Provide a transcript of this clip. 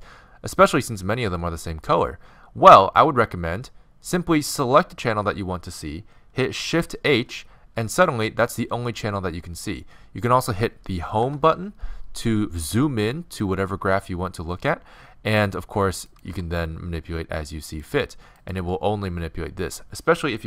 especially since many of them are the same color? Well, I would recommend simply select the channel that you want to see, hit Shift H, and suddenly that's the only channel that you can see. You can also hit the home button to zoom in to whatever graph you want to look at, and of course you can then manipulate as you see fit, and it will only manipulate this, especially if you